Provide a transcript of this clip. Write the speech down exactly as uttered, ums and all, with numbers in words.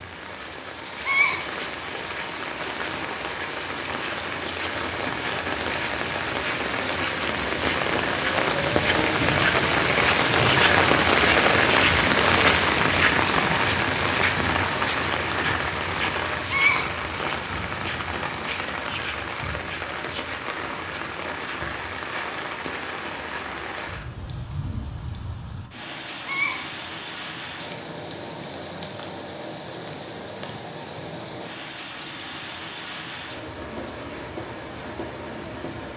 (no speech)